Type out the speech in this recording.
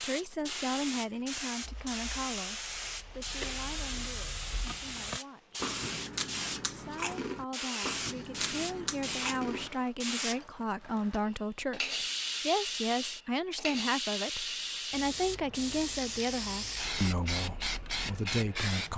Teresa seldom had any time to come and call us, but she relied on this, and she had a watch. Besides all that, we could still hear the hour strike in the great clock on Darnetal Church. Yes, I understand half of it, and I think I can guess at the other half. No more, or the day cannot